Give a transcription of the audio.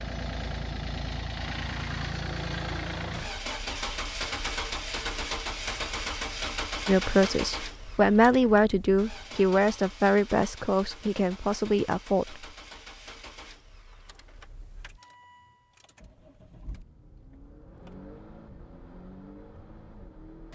The process. When madly well-to-do, he wears the very best clothes he can possibly afford.